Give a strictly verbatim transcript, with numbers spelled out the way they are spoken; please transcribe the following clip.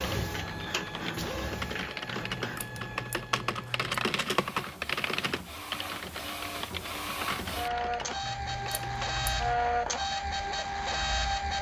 (no speech)